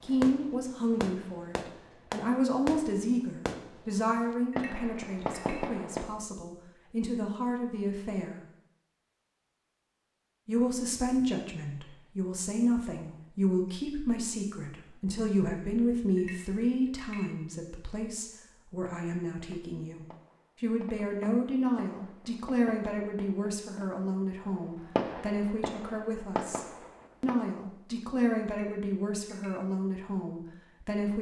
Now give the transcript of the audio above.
Keen was hungry for it, and I was almost as eager, desiring to penetrate as quickly as possible into the heart of the affair. You will suspend judgment, you will say nothing, you will keep my secret until you have been with me 3 times at the place where I am now taking you. She would bear no denial, declaring that it would be worse for her alone at home than if we took her with us. Declaring that it would be worse for her alone at home than if we